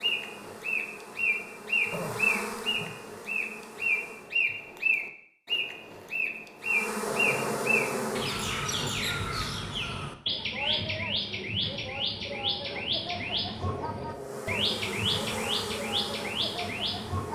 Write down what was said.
(no speech)